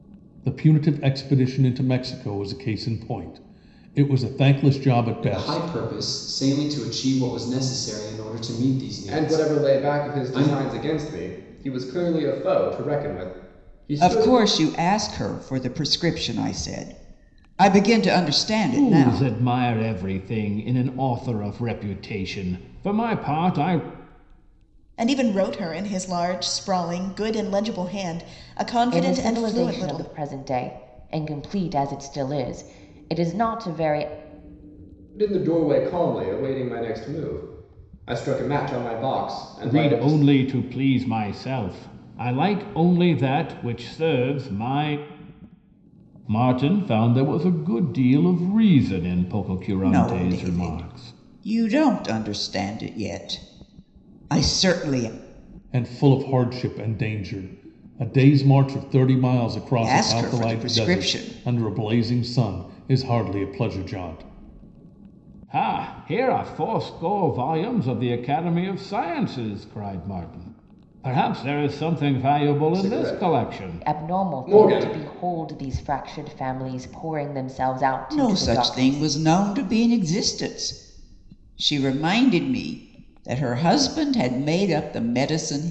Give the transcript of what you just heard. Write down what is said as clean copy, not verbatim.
The punitive expedition into Mexico was a case in point. It was a thankless job at best. A high purpose, sanely to achieve what was necessary in order to meet these needs. And whatever lay back of his designs against me, he was clearly a foe to reckon with. Of course you asked her for the prescription, I said. I begin to understand it now. Fools admire everything in an author of reputation. For my part, and even wrote her in his large, sprawling, good and legible hand, a confident and fluent little... of the present day, incomplete as it still is, it is not a very... In the doorway calmly, awaiting my next move. I struck a match on my box, and... Read only to please myself. I like only that which serves my... Martin found there was a good deal of reason in Pococurante's remarks. You don't understand it yet. I certainly am. And full of hardship and danger. A day's march of 30 miles across the alkali desert under a blazing sun is hardly a pleasure jaunt. Here are 80 volumes of the Academy of Sciences, cried Martin. Perhaps there is something valuable in this collection. Abnormal thing to behold these fractured families pouring themselves out. No such thing was known to be in existence. She reminded me that her husband had made up the medicine